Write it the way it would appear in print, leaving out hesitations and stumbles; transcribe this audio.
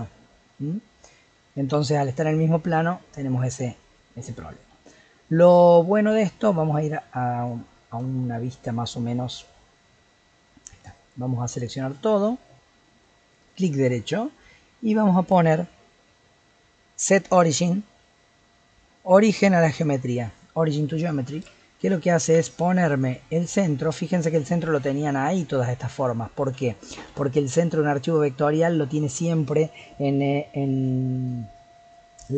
Entonces, al estar en el mismo plano, tenemos ese problema. Lo bueno de esto, vamos a ir a una vista más o menos. Vamos a seleccionar todo, clic derecho y vamos a poner Set Origin, origen a la geometría, Origin to Geometry, que lo que hace es ponerme el centro. Fíjense que el centro lo tenían ahí todas estas formas. ¿Por qué? Porque el centro de un archivo vectorial lo tiene siempre en